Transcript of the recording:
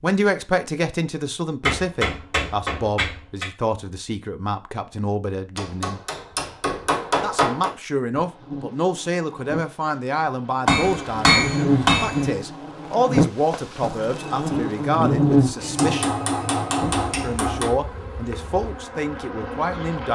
"When do you expect to get into the Southern Pacific?" asked Bob as he thought of the secret map Captain Obed had given him. "That's a map sure enough, but no sailor could ever find the island by those directions. The fact is, all these water proverbs are to be regarded with suspicion from the shore, and his folks think it would quite an